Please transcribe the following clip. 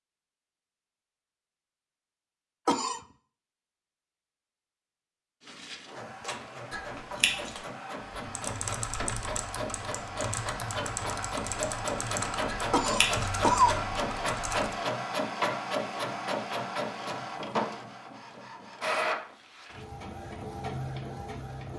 (no speech)